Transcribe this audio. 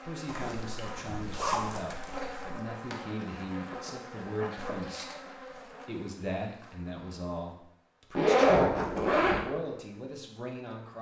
First, he found himself trying to sort out, but nothing came to him except the word priest. It was that, and that was all. Preach to him. Royalty, let us reign on Christ.